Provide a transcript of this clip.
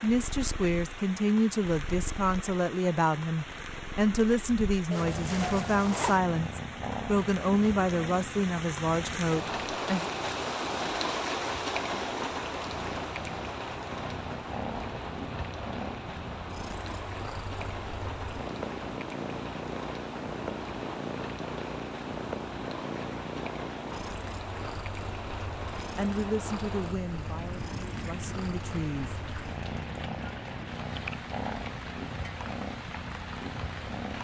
Mr. Squeers continued to look disconsolately about him, and to listen to these noises in profound silence, broken only by the rustling of his large coat, and we listened to the wind violently rustling the trees.